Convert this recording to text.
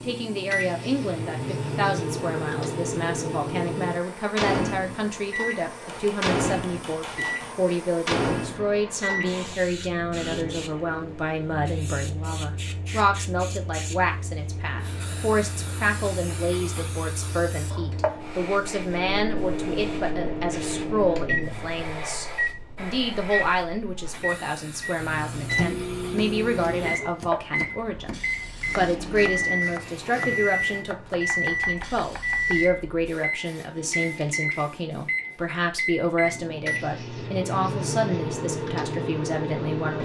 Taking the area of England at 50,000 square miles, this mass of volcanic matter would cover that entire country to a depth of 274 feet. 40 villages were destroyed, some being carried down and others overwhelmed by mud and burning lava. Rocks melted like wax in its path. Forests crackled and blazed before its fervent heat. The works of man were to it but as a scroll in the flames. Indeed, the whole island, which is 4,000 square miles in extent, may be regarded as of volcanic origin. But its greatest and most destructive eruption took place in 1812, the year of the great eruption of the St. Vincent volcano. Perhaps be overestimated, but in its awful suddenness, this catastrophe was evidently one